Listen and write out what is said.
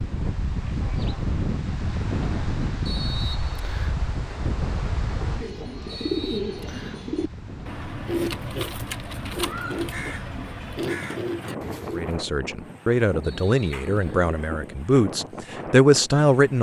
Surgeon. Straight out of the delineator and brown American boots, there was style written